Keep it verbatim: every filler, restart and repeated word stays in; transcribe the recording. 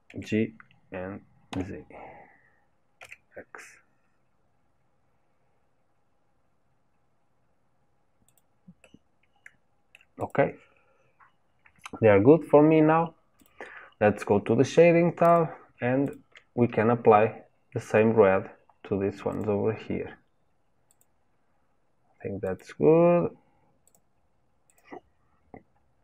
G and Z X. Okay, they are good for me now. Let's go to the shading tab and we can apply the same red to these ones over here. I think that's good.